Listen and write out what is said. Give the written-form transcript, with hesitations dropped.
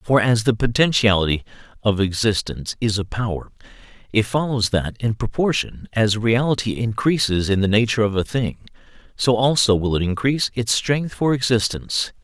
For as the potentiality of existence is a power, it follows that in proportion as reality increases in the nature of a thing, so also will it increase its strength for existence.